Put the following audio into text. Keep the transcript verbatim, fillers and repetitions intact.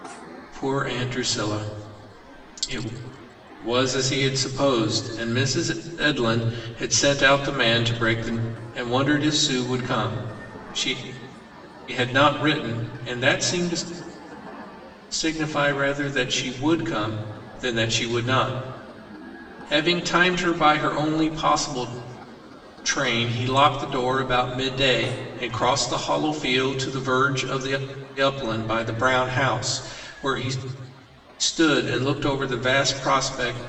Poor Aunt Drusilla! It was as he had supposed, and Missus Edlin had sent out the man to break the news, and wondered if Sue would come. She had not written, and that seemed to signify rather that she would come than that she would not. Having timed her by her only possible train, he locked the door about midday and crossed the hollow field to the verge of the upland by the brown house, where he stood and looked over the vast prospect